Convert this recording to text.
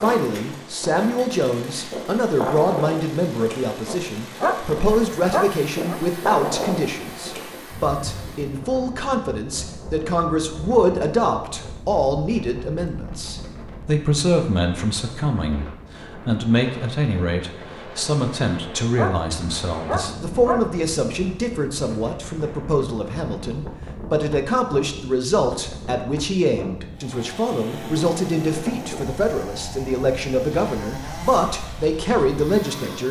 Finally, Samuel Jones, another broad-minded member of the opposition, proposed ratification without conditions, but in full confidence that Congress would adopt all needed amendments. They preserve men from succumbing and make, at any rate, some attempt to realize themselves. The form of the assumption differed somewhat from the proposal of Hamilton, but it accomplished the result at which he aimed. Which followed resulted in defeat for the Federalists in the election of the governor, but they carried the legislature